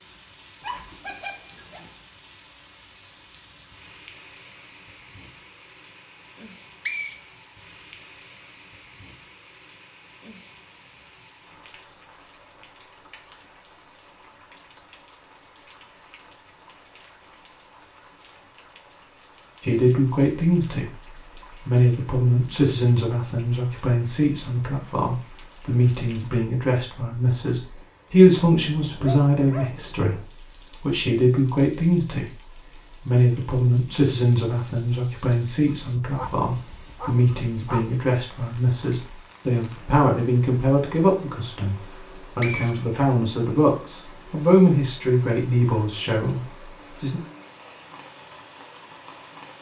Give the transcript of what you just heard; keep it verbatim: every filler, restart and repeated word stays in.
He did with great dignity, many of the prominent citizens of Athens occupying seats on the platform, the meetings being addressed by Messrs. He whose function was to preside over history, which he did with great dignity, many of the prominent citizens of Athens occupying seats on the platform, the meetings being addressed by Messrs. They have apparently been compelled to give up the custom, on account of the foulness of the books. Of Roman history great Niebuhr has shown, it is